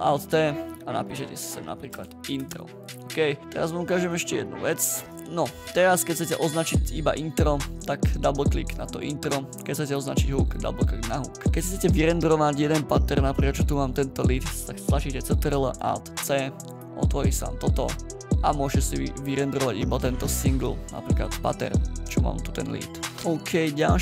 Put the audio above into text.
Alt T a napíšete si sem napríklad intro. OK, teraz vám ukážem ešte jednu vec. No, teraz keď chcete označiť iba intro, tak double click na to intro. Keď chcete označiť hook, double click na hook. Keď chcete vyrenderovať jeden pattern, napríklad čo tu mám tento lead, tak stlačíte Ctrl Alt C, otvorí sa vám toto a môžete si vyrenderovať iba tento single, napríklad pattern, čo mám tu ten lead. OK, ďalšie